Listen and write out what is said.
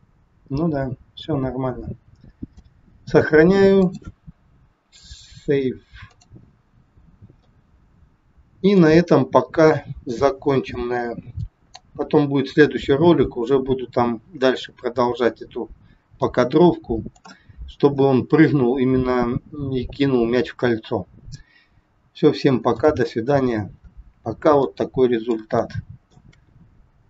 Ну да, все нормально. Сохраняю. Сейв. И на этом пока закончим, наверное. Потом будет следующий ролик, уже буду там дальше продолжать эту покадровку, чтобы он прыгнул именно и кинул мяч в кольцо. Все, всем пока, до свидания. Пока вот такой результат.